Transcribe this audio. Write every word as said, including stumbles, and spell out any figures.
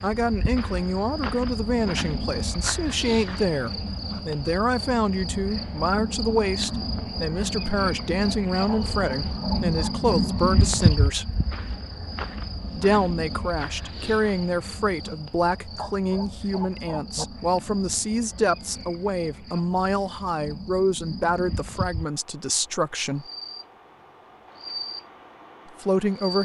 I got an inkling you ought to go to the vanishing place and see if she ain't there. And there I found you two, mired to the waist, and Mister Parrish dancing round and fretting, and his clothes burned to cinders. Down they crashed, carrying their freight of black, clinging human ants, while from the sea's depths a wave, a mile high, rose and battered the fragments to destruction. Floating over